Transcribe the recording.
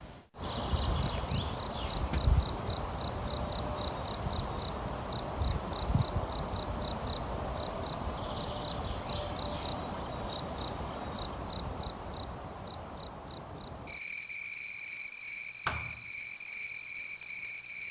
(no speech)